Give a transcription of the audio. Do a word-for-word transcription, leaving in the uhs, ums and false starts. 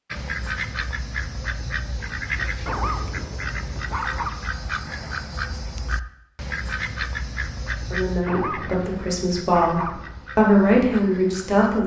On the night of the Christmas ball, how her right hand reached stealthily